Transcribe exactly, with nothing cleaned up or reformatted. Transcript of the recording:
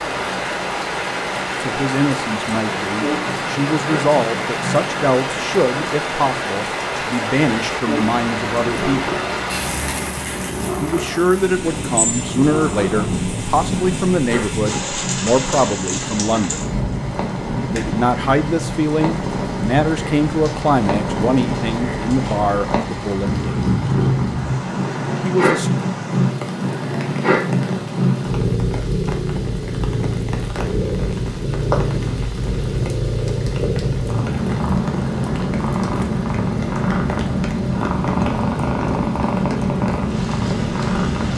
of his innocence might be, she was resolved that such doubts should, if possible, be banished from the minds of other people. He was sure that it would come, sooner or later, possibly from the neighborhood, more probably from London. They could not hide this feeling. Matters came to a climax one evening in the bar of the Bull and Gate. He was a